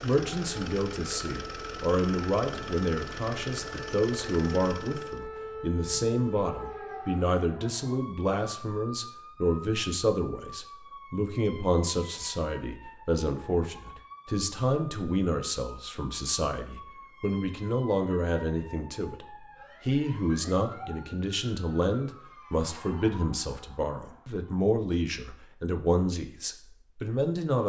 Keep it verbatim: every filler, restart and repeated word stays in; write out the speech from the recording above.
Merchants who go to sea are in the right when they are cautious that those who embark with them in the same bottom be neither dissolute blasphemers nor vicious otherwise, looking upon such society as unfortunate. 'Tis time to wean ourselves from society when we can no longer add anything to it. He who is not in a condition to lend must forbid himself to borrow, at more leisure and at one's ease. But men do not